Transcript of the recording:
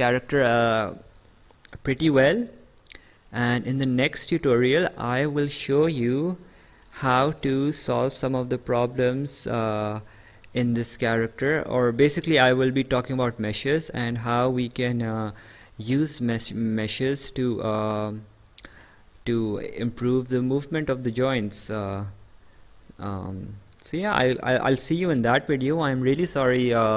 character pretty well, and in the next tutorial I will show you how to solve some of the problems in this character, or basically I will be talking about meshes and how we can use meshes to improve the movement of the joints. So yeah, I'll see you in that video. I'm really sorry